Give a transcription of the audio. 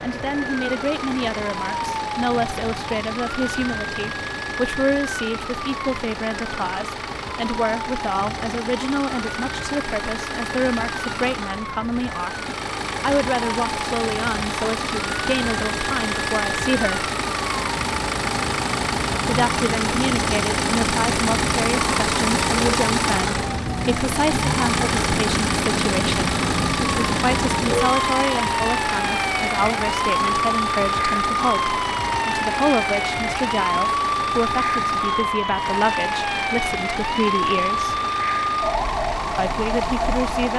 And then he made a great many other remarks, no less illustrative of his humility, which were received with equal favour and applause, and were, withal, as original and as much to the purpose as the remarks of great men commonly are. I would rather walk slowly on, so as to gain a little time before I see her. The doctor then communicated, in reply to multifarious questions from his young friend, a precise account of his patient's situation, which was quite as consolatory and full of promise as Oliver's statement had encouraged him to hope, and to the whole of which Mr. Giles, who affected to be busy about the luggage, listened with greedy ears. Likely that he could receive